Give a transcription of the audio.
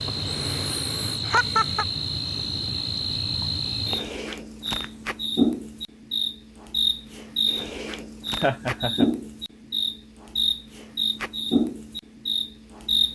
(no speech)